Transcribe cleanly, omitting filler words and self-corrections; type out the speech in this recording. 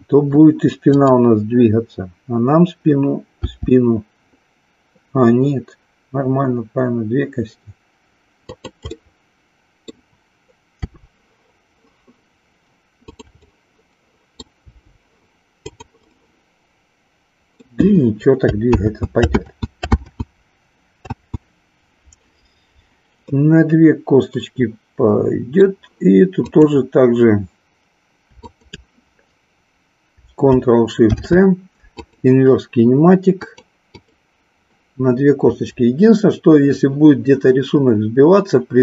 то будет и спина у нас двигаться. А нам спину. А, нет. Нормально, правильно, 2 кости. Да ничего, так двигается, пойдет. На 2 косточки пойдет. И эту тоже также Ctrl-Shift-C. Инверс кинематик. На 2 косточки. Единственное, что если будет где-то рисунок сбиваться при